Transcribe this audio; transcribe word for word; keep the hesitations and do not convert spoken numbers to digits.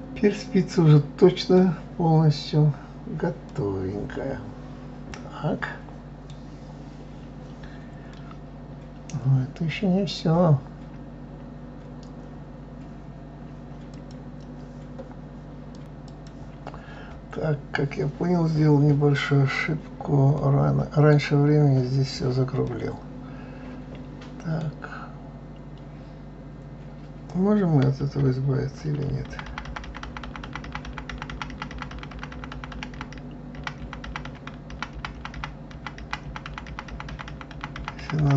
Теперь спица уже точно полностью готовенькая. Так. Но это еще не все. Так, как я понял, сделал небольшую ошибку. Рано, раньше времени здесь все закруглил. Так. Можем мы от этого избавиться или нет? Если надо